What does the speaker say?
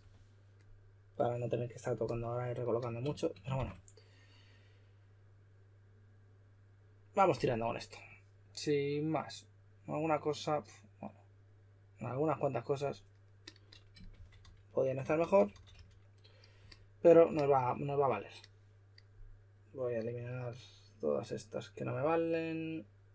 para no tener que estar tocando ahora y recolocando mucho, pero bueno. Vamos tirando con esto. Sin más. Alguna cosa... Bueno, algunas cuantas cosas podrían estar mejor, pero nos va a valer. Voy a eliminar todas estas que no me valen.